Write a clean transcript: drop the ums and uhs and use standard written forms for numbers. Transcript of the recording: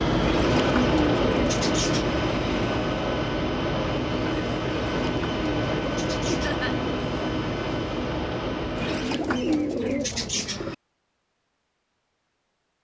(no speech)